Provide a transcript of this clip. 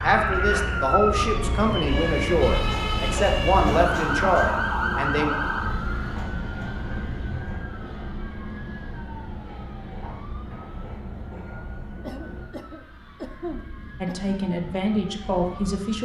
After this, the whole ship's company went ashore, except one left in charge, and they... had taken advantage of his official